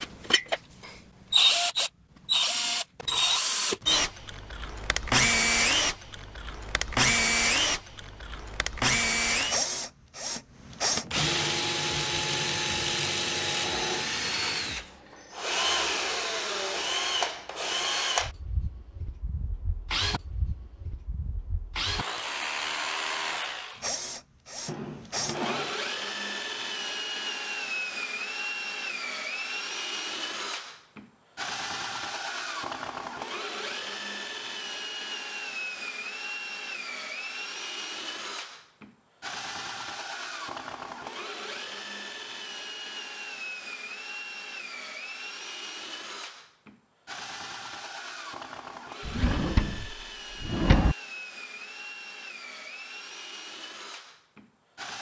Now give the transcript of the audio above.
(no speech)